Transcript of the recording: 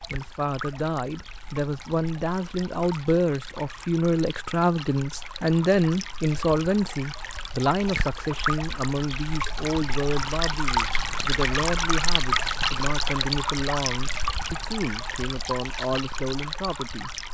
When father died, there was one dazzling outburst of funeral extravagance, and then insolvency. The line of succession among these old world Babus with their lordly habits could not continue for long, and soon came upon all the stolen property.